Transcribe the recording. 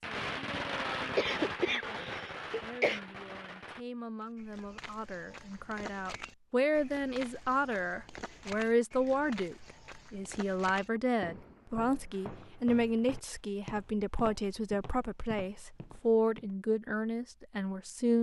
Came among them of Otter and cried out, "Where then is Otter? Where is the Warduke? Is he alive or dead?" Vronsky and the Magnitsky have been deported to their proper place, Ford in good earnest, and were soon